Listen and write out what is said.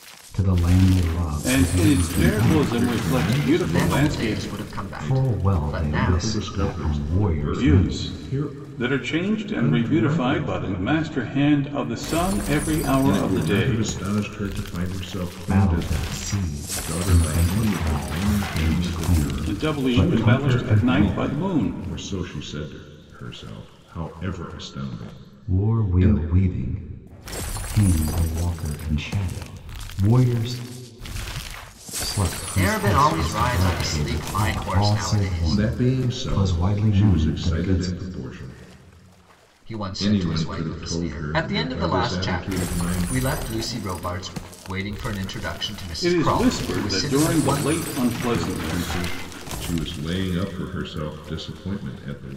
to the land they love. And its miraclism reflects beautiful landscapes full well they on warriors' views that are changed and re-beautified by the master hand of the sun every hour of the day. Astonished her to find herself and doubly embellished at night by the moon. Or so she said to herself, however astounding. War wheel weaving, king the walker in shadow, warriors slept. Arabin always rides on a sleek flying horse nowadays. That being so, was widely she was excited in proportion. He once said to his wife with a sneer. At the end of the last chapter, we left Lucy Robards waiting for an introduction to Mrs. Kroll. It is whispered that during the late unpleasantness, she was laying up for herself disappointment at the